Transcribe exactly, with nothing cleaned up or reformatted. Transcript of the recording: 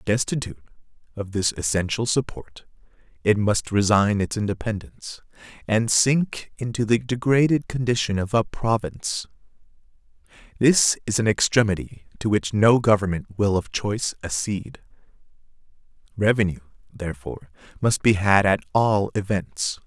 destitute of this essential support, it must resign its independence and sink into the degraded condition of a province. This is an extremity to which no government will of choice accede. Revenue, therefore, must be had at all events,